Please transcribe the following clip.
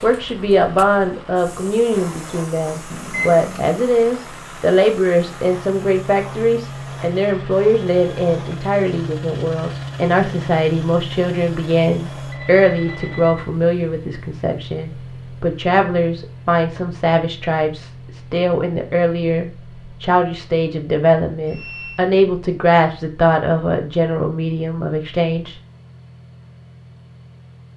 Work should be a bond of communion between them, but as it is, the laborers in some great factories and their employers live in entirely different worlds. In our society, most children begin early to grow familiar with this conception, but travelers find some savage tribes still in the earlier childish stage of development, unable to grasp the thought of a general medium of exchange.